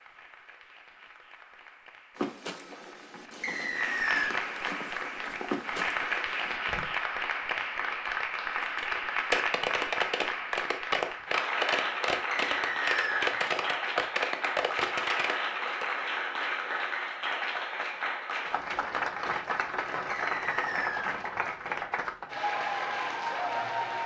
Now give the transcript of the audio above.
(no speech)